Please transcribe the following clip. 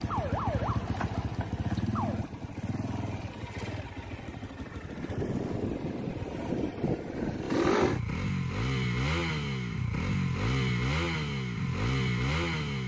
(no speech)